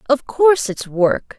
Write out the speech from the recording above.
Of course it's work.